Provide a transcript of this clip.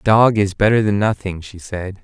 "Dog is better than nothing," she said.